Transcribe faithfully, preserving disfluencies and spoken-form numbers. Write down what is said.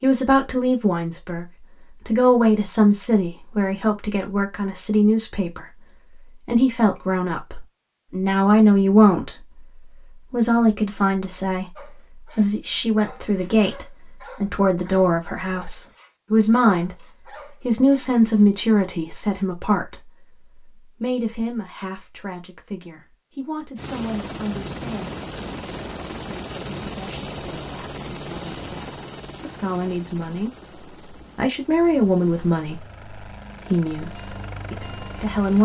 He was about to leave Winesburg, to go away to some city where he hoped to get work on a city newspaper, and he felt grown up. "Now I know you won't," was all he could find to say, as she went through the gate and toward the door of her house. To his mind, his new sense of maturity set him apart, made of him a half-tragic figure. He wanted someone to understand his mother's death. A scholar needs money. I should marry a woman with money, he mused. To Helen